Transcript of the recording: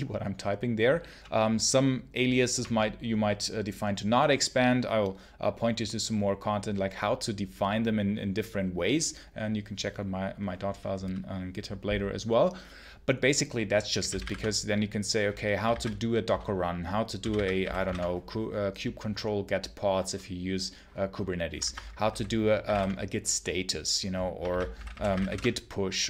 what I'm typing there. Some aliases you might define to not expand. I'll point you to some more content like how to define them in different ways, and you can check out my dot files on GitHub later as well. But basically that's just it, because then you can say, okay, how to do a Docker run, how to do a, I don't know, kube control get pods if you use Kubernetes, how to do a git status, you know, or a git push,